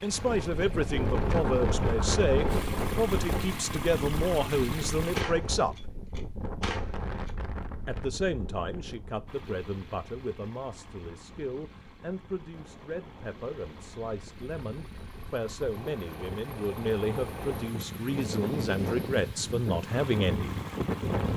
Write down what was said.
In spite of everything the Proverbs may say, poverty keeps together more homes than it breaks up. At the same time, she cut the bread and butter with a masterly skill and produced red pepper and sliced lemon, where so many women would merely have produced reasons and regrets for not having any.